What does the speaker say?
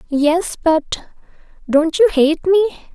Yes, but don't you hate me?